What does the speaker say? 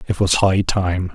it was high time.